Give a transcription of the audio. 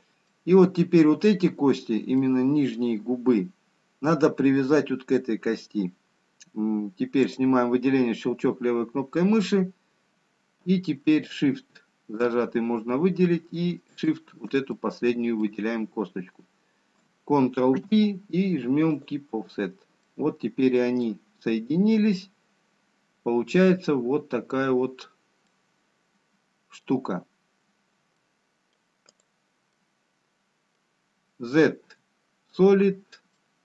И вот теперь вот эти кости, именно нижние губы, надо привязать вот к этой кости. Теперь снимаем выделение, щелчок левой кнопкой мыши. И теперь Shift зажатый можно выделить. И Shift вот эту последнюю выделяем косточку. Ctrl-P и жмем Keep Offset. Вот теперь и они соединились. Получается вот такая вот штука. Z Solid,